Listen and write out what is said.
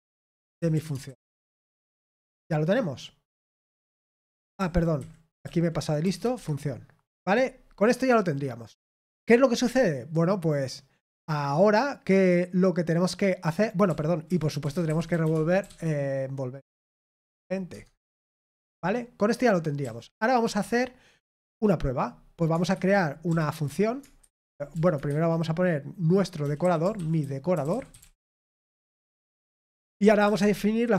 de mi función. Ya lo tenemos. Ah, perdón. Aquí me he pasado de listo. Función. ¿Vale? Con esto ya lo tendríamos. ¿Qué es lo que sucede? Bueno, pues ahora que lo que tenemos que hacer... Bueno, perdón. Y por supuesto tenemos que revolver... ¿Vale? Con esto ya lo tendríamos. Ahora vamos a hacer una prueba. Pues vamos a crear una función. Bueno, primero vamos a poner nuestro decorador, mi decorador. Y ahora vamos a definir la